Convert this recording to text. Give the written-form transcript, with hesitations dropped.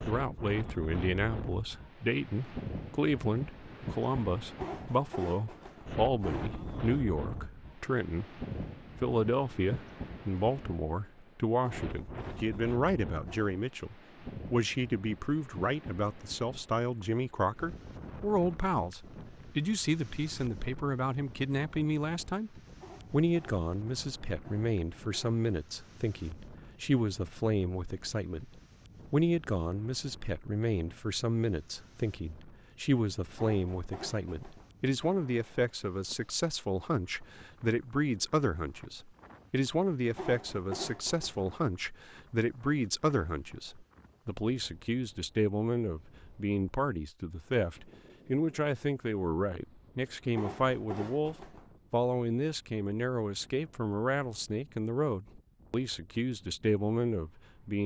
The route lay through Indianapolis, Dayton, Cleveland, Columbus, Buffalo, Albany, New York, Trenton, Philadelphia, and Baltimore to Washington. He had been right about Jerry Mitchell. Was she to be proved right about the self-styled Jimmy Crocker? We're old pals. Did you see the piece in the paper about him kidnapping me last time? When he had gone, Mrs. Pett remained for some minutes, thinking. She was aflame with excitement. When he had gone, Mrs. Pett remained for some minutes, thinking. She was aflame with excitement. It is one of the effects of a successful hunch that it breeds other hunches. It is one of the effects of a successful hunch that it breeds other hunches. The police accused the stablemen of being parties to the theft, in which I think they were right. Next came a fight with a wolf. Following this came a narrow escape from a rattlesnake in the road. Police accused the stablemen of